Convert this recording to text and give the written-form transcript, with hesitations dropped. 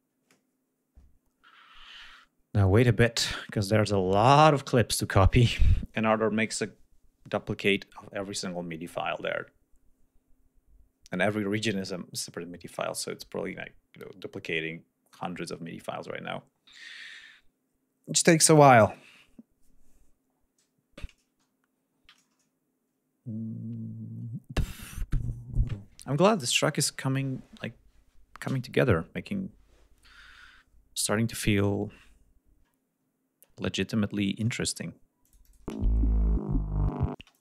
Now wait a bit, because there's a lot of clips to copy. And Ardour makes a duplicate of every single MIDI file there. And every region is a separate MIDI file, so it's probably like, you know, duplicating hundreds of MIDI files right now, which takes a while. I'm glad this track is coming together, starting to feel legitimately interesting.